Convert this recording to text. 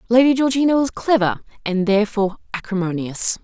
Lady Georgina was clever and therefore acrimonious.